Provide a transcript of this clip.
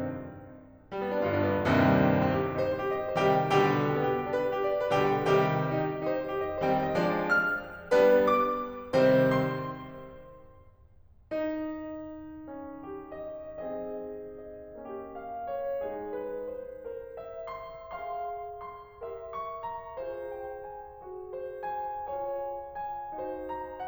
(no speech)